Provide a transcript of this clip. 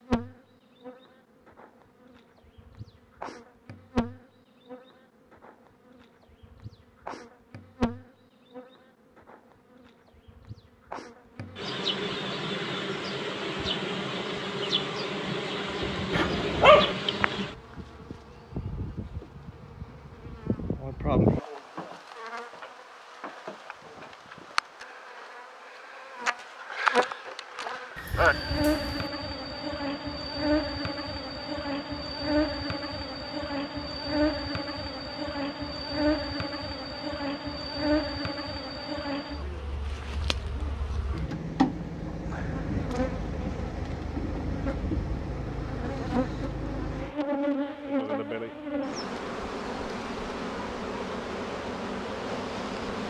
Problem. Look at the belly.